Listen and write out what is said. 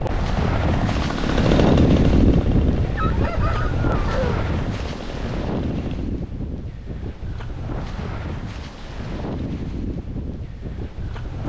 (no speech)